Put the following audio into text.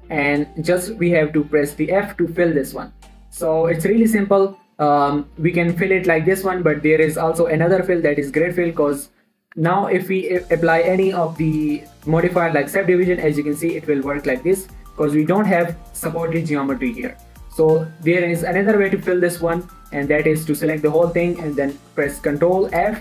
and just we have to press the F to fill this one. So it's really simple. We can fill it like this one, but there is also another fill, that is grid fill, because now if we apply any of the modifier like subdivision, as you can see, it will work like this because we don't have supported geometry here. So there is another way to fill this one, and that is to select the whole thing and then press Ctrl F